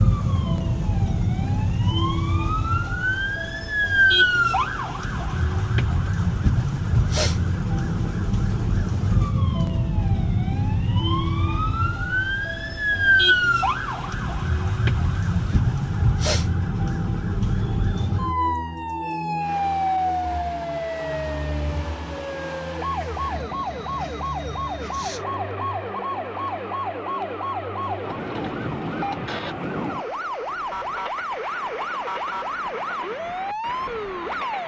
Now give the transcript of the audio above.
(no speech)